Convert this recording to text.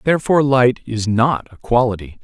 Therefore, light is not a quality.